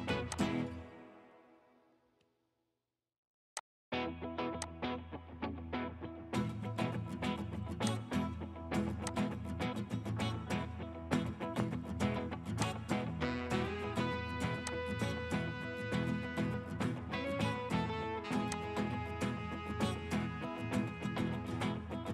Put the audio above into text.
(no speech)